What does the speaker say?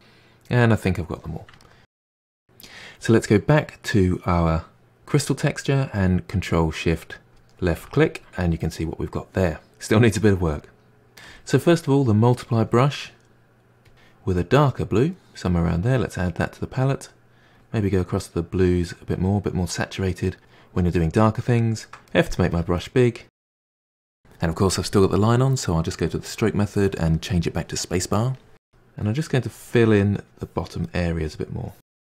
And I think I've got them all. So let's go back to our crystal texture and Control-Shift left click, and you can see what we've got there. Still needs a bit of work. So first of all, the multiply brush with a darker blue, somewhere around there. Let's add that to the palette. Maybe go across the blues a bit more saturated when you're doing darker things. F to make my brush big. And of course I've still got the line on, so I'll just go to the stroke method and change it back to spacebar. And I'm just going to fill in the bottom areas a bit more.